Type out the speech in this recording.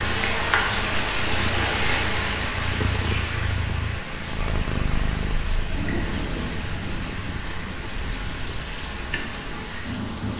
(no speech)